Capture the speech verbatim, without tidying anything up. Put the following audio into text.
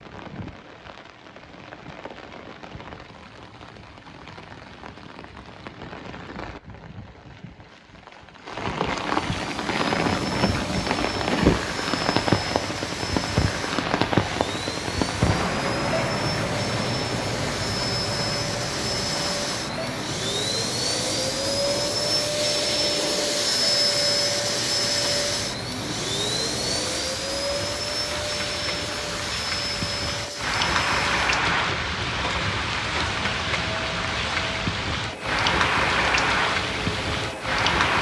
(no speech)